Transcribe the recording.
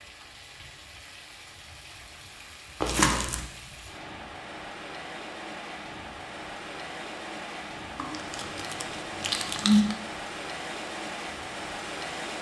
(no speech)